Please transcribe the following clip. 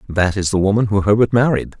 That is the woman who Herbert married.